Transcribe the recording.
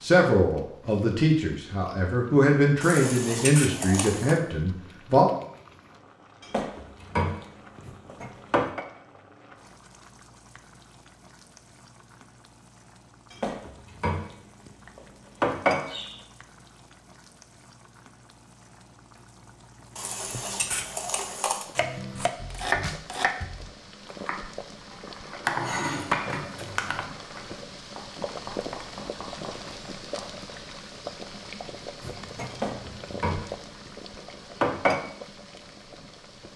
Several of the teachers, however, who had been trained in the industries at Hampton,